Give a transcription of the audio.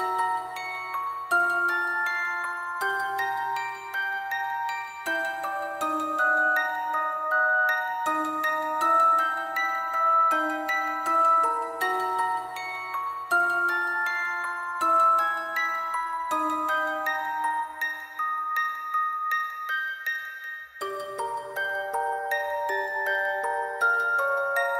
(no speech)